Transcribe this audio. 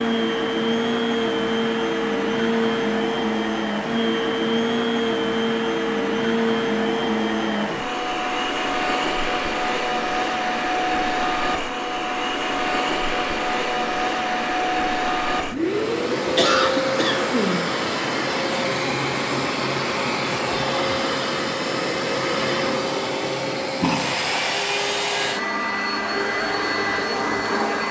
(no speech)